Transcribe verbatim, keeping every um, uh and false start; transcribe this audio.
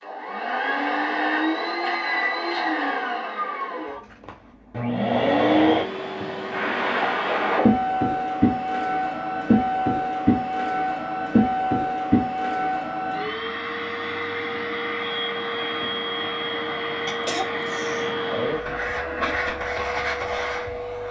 Oh,